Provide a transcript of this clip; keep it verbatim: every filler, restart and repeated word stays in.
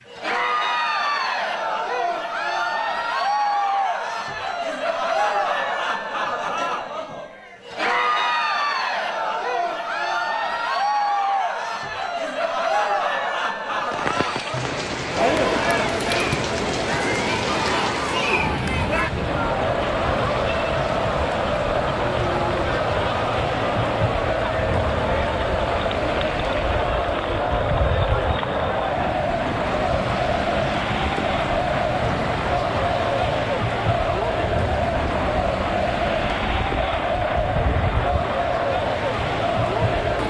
(no speech)